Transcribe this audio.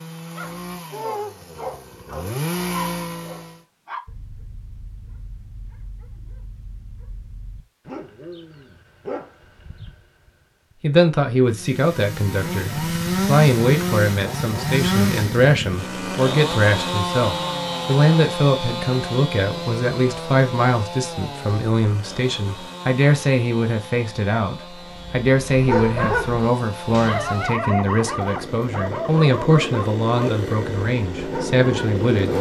He then thought he would seek out that conductor, fly in wait for him at some station and thrash him, or get thrashed himself. The land that Philip had come to look at was at least 5 miles distant from Ilium Station. I dare say he would have faced it out. I dare say he would have thrown over Florence and taken the risk of exposure. Only a portion of the long, unbroken range, savagely wooded,